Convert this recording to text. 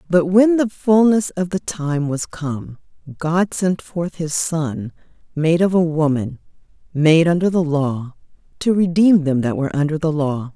But when the fullness of the time was come, God sent forth his Son, made of a woman, made under the law, to redeem them that were under the law,